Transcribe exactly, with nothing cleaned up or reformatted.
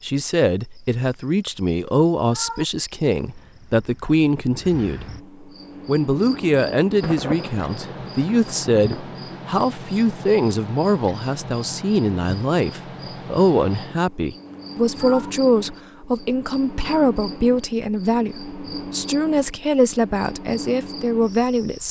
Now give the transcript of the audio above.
She said, "It hath reached me, O auspicious King," that the Queen continued. When Bulukiya ended his recount, the youth said, "How few things of marvel hast thou seen in thy life, O unhappy!" It was full of jewels of incomparable beauty and value, strewn as carelessly about as if they were valueless.